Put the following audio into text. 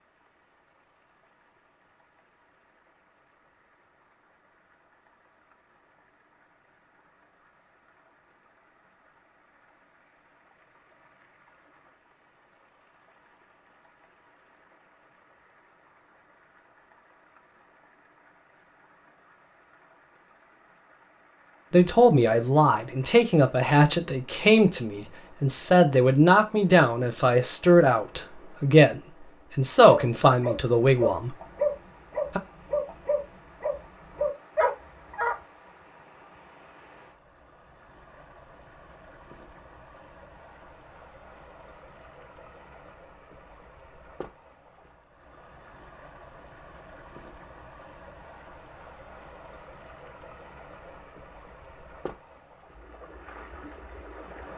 They told me I lied, and taking up a hatchet they came to me, and said they would knock me down if I stirred out again, and so confined me to the wigwam.